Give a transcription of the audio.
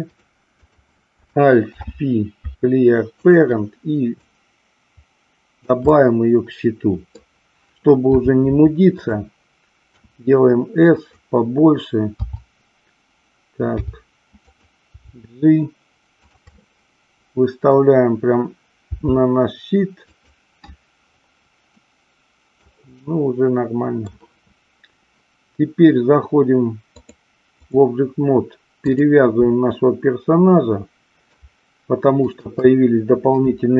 Alt-P clear parent и добавим ее к сету. Чтобы уже не нудиться, делаем S побольше. Так, G. Выставляем прям на наш щит. Ну, уже нормально. Теперь заходим в Object Mode, перевязываем нашего персонажа, потому что появились дополнительные